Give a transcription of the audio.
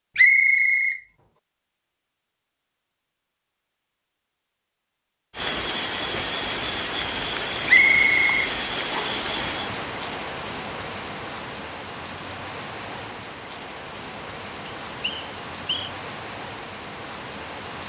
(no speech)